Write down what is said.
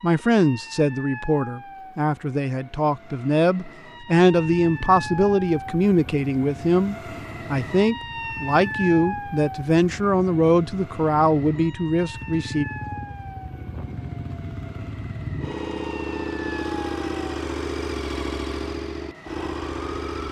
"My friends," said the reporter, after they had talked of Neb and of the impossibility of communicating with him, "I think, like you, that to venture on the road to the corral would be to risk receipt."